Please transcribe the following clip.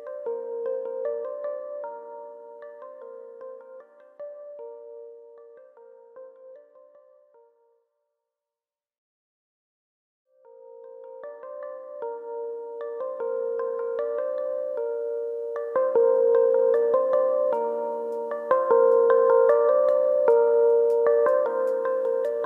(no speech)